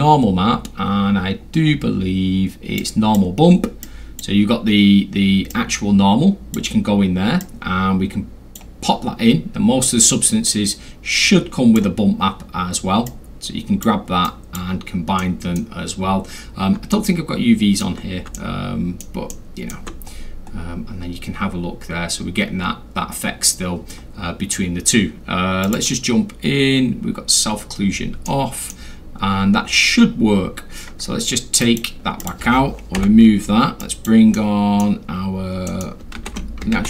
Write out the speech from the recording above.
normal map, and I do believe it's normal bump. So you've got the actual normal, which can go in there, and we can pop that in, and most of the substances should come with a bump map as well. So you can grab that and combine them as well. I don't think I've got UVs on here, but you know, and then you can have a look there. So we're getting that effect still between the two. Let's just jump in. We've got self-occlusion off, and that should work. So let's just take that back out. We'll remove that. Let's bring on our